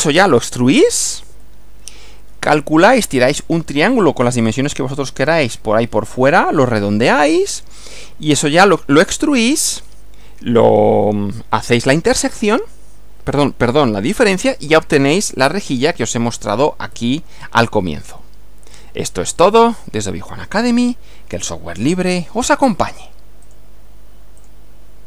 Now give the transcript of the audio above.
Eso ya lo extruís, calculáis, tiráis un triángulo con las dimensiones que vosotros queráis por ahí por fuera, lo redondeáis, y eso ya lo extruís, lo hacéis la intersección, perdón, la diferencia, y ya obtenéis la rejilla que os he mostrado aquí al comienzo. Esto es todo desde Obi-Wan Academy, que el software libre os acompañe.